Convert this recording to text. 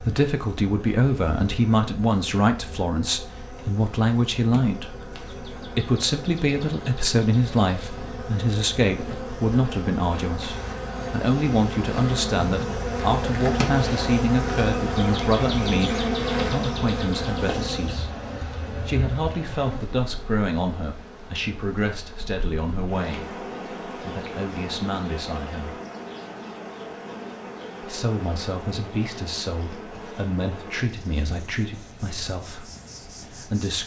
The difficulty would be over, and he might at once write to Florence in what language he liked. It would simply be a little episode in his life, and his escape would not have been arduous. I only want you to understand that after what has this evening occurred between your brother and me, our acquaintance had better cease." She had hardly felt the dusk growing on her as she progressed steadily on her way, with that odious man beside her. "I sold myself as a beast is sold, and men have treated me as I treated myself, and